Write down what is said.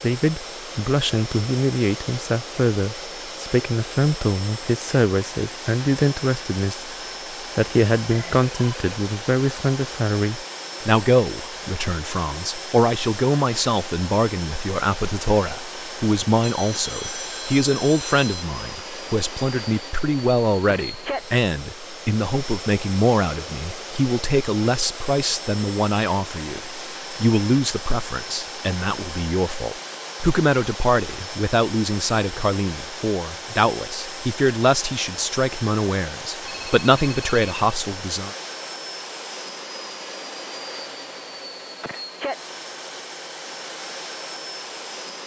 David, blushing to humiliate himself further, spake in a firm tone of his services and disinterestedness, that he had been contented with a very slender salary. "Now go," returned Franz, "or I shall go myself and bargain with your Appetitora, who is mine also. He is an old friend of mine, who has plundered me pretty well already, and, in the hope of making more out of me, he will take a less price than the one I offer you. You will lose the preference, and that will be your fault." Cucumetto departed, without losing sight of Carlini, for, doubtless, he feared lest he should strike him unawares, but nothing betrayed a hostile design.